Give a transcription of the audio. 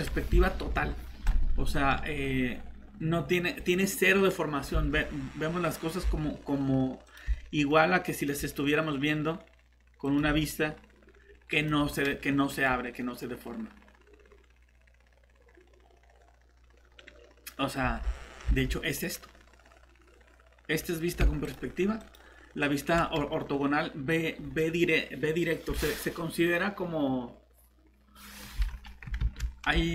perspectiva total. O sea, no tiene cero deformación. Vemos las cosas como igual a que si les estuviéramos viendo con una vista que no se abre, que no se deforma. O sea, de hecho es esto. Esta es vista con perspectiva. La vista ortogonal ve directo. Se considera como...